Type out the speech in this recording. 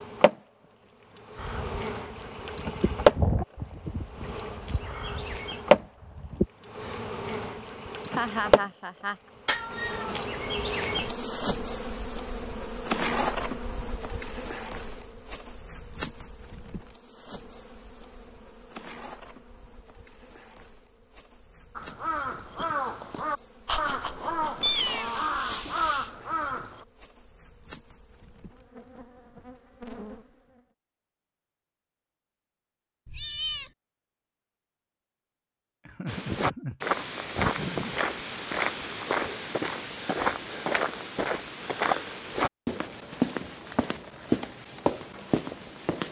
Ha ha ha ha ha.